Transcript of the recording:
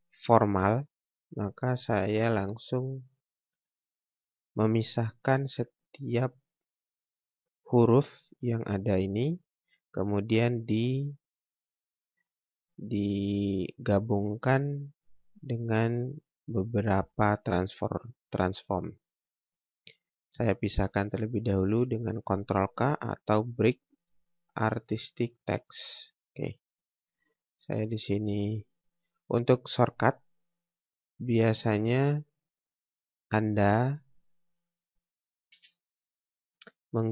formal, maka saya langsung memisahkan setiap huruf yang ada ini, kemudian digabungkan dengan beberapa transform. Saya pisahkan terlebih dahulu dengan Ctrl+K atau break artistic text. Oke. Saya di sini untuk shortcut biasanya Anda